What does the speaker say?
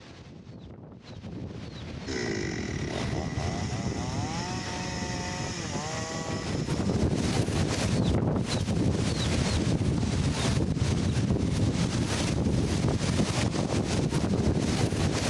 (no speech)